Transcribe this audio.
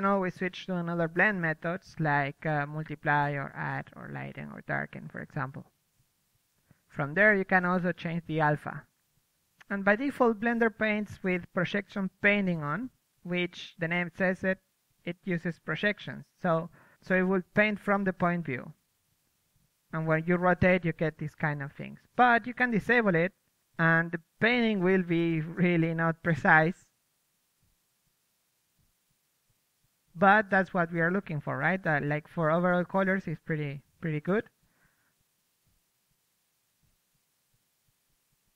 Now we switch to another blend methods like multiply or add or lighten or darken, for example. From there you can also change the alpha. And by default, Blender paints with projection painting on, which the name says it uses projections. So it will paint from the point view. And when you rotate, you get these kind of things. But you can disable it, and the painting will be really not precise. But that's what we are looking for, right? Like for overall colors, it's pretty good.